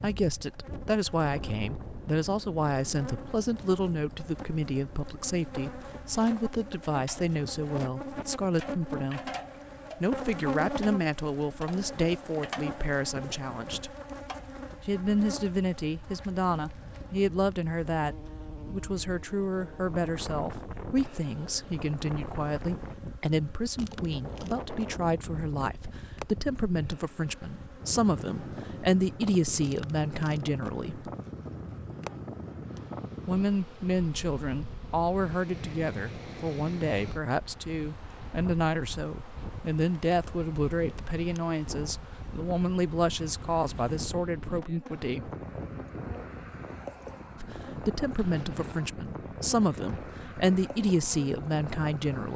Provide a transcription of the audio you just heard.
I guessed it. That is why I came. That is also why I sent a pleasant little note to the Committee of Public Safety, signed with the device they know so well, Scarlet Pimpernel. No figure wrapped in a mantle will from this day forth leave Paris unchallenged." She had been his divinity, his Madonna. He had loved in her that which was her truer, her better self. "We things," he continued quietly, "an imprisoned queen, about to be tried for her life, the temperament of a Frenchman, some of them, and the idiocy of mankind generally. Women, men, children, all were herded together, for one day, perhaps 2, and a night or so, and then death would obliterate the petty annoyances, the womanly blushes caused by this sordid propinquity. The temperament of a Frenchman, some of them, and the idiocy of mankind generally.